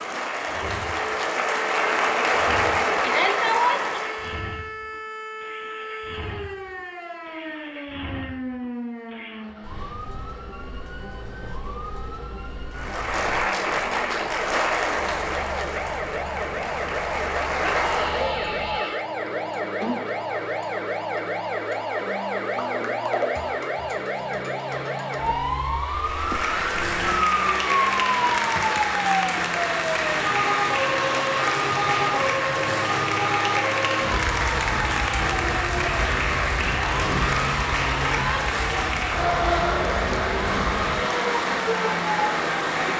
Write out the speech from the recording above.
(no speech)